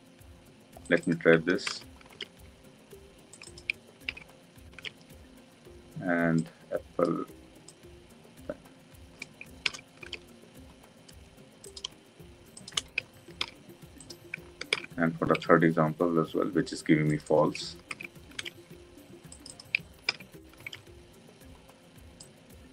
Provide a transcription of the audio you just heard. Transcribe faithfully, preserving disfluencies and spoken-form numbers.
Let me try this. And Apple. And for the third example as well, which is giving me false.